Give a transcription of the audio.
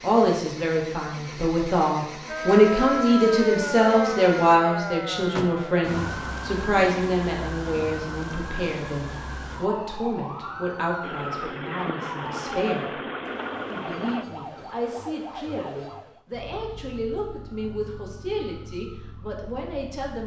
All this is very fine, but withal, when it comes either to themselves, their wives, their children, or friends, surprising them at unawares and unprepared, then what torment, what outcries, what madness and despair! Believe me, I see it clearly. They actually look at me with hostility, but when I tell them